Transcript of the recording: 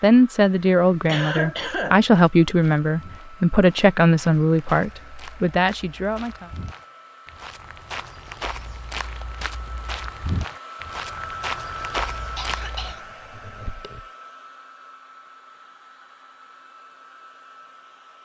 Then said the dear old grandmother, "I shall help you to remember, and put a check on this unruly part." With that she drew out my cup.